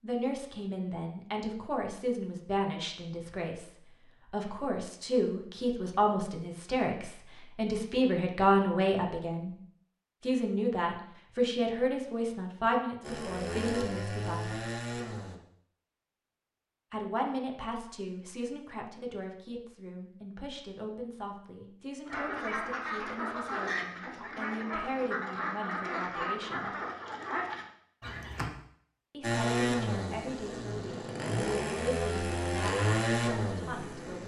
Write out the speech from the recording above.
The nurse came in then, and of course Susan was banished in disgrace. Of course, too, Keith was almost in hysterics, and his fever had gone away up again. Susan knew that, for she had heard his voice not 5 minutes before bidding the nurse goodbye. At 1 minute past 2, Susan crept to the door of Keith's room and pushed it open softly. Susan told first of Keith and his misfortune, and the imperative need of money for the operation. He said every day slowly, and he was